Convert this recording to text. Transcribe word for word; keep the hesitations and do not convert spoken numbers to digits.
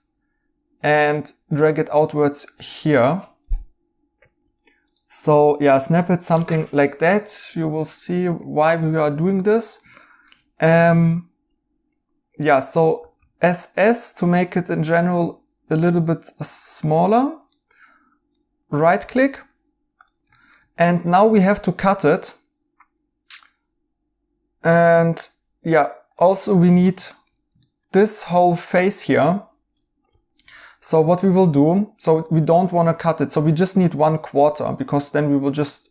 and drag it outwards here. So yeah, snap it something like that. You will see why we are doing this. Um, yeah, so S S to make it in general a little bit smaller. Right click. And now we have to cut it. And yeah, also we need this whole face here. So what we will do, so we don't want to cut it. So we just need one quarter, because then we will just